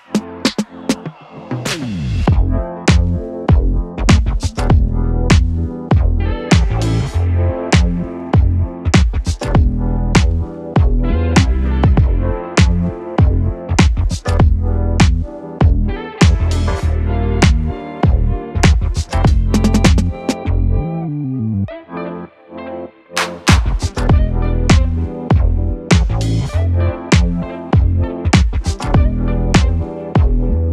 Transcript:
(no speech)